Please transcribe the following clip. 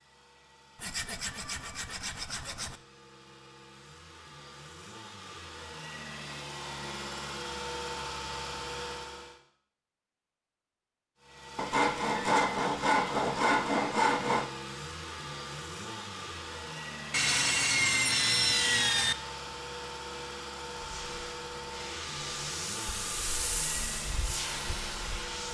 (no speech)